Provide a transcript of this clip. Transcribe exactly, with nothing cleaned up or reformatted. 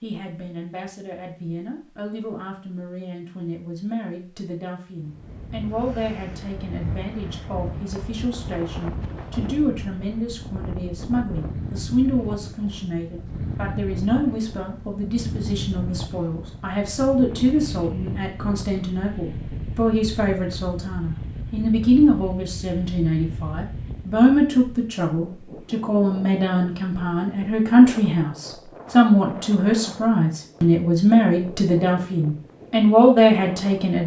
He had been ambassador at Vienna a little after Marie Antoinette was married to the Dauphin, and Wolga had taken advantage of his official station to do a tremendous quantity of smuggling. The swindle was consummated, but there is no whisper of the disposition of the spoils. I have sold it to the Sultan at Constantinople for his favourite sultana. In the beginning of August seventeen eighty-five, Boehmer took the trouble to call on Madame Campan at her country house. Somewhat to her surprise, Antoinette was married to the Dauphin, and Wolga had taken